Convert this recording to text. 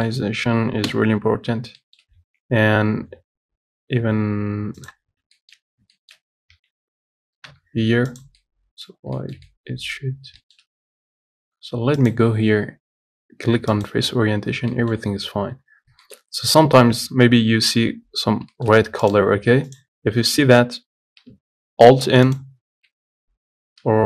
organization is really important, and even here. So why it should. So let me go here, click on face orientation, everything is fine. So sometimes maybe you see some red color, okay? If you see that, Alt N or